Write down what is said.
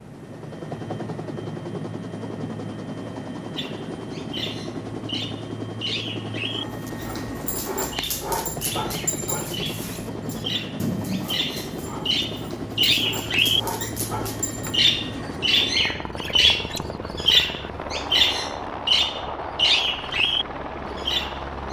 (no speech)